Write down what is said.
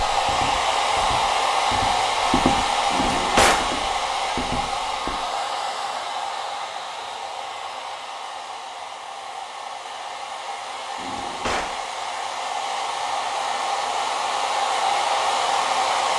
(no speech)